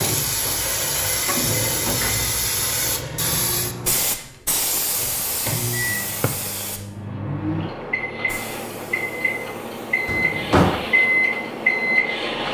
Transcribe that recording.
(no speech)